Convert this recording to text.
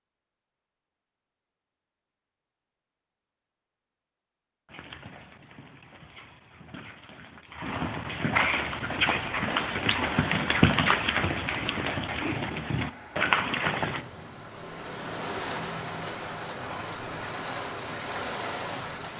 (no speech)